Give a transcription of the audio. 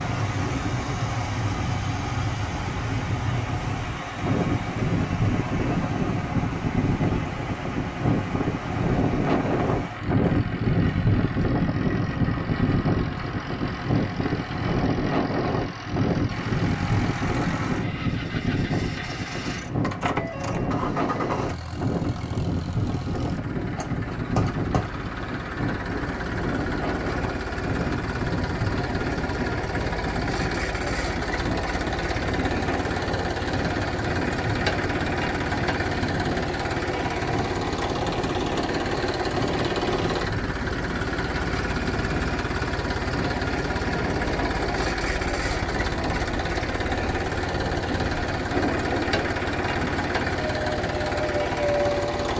(no speech)